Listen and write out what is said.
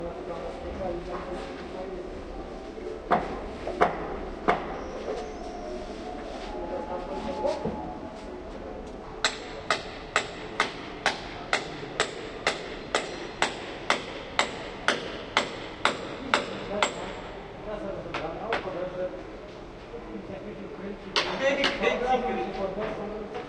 (no speech)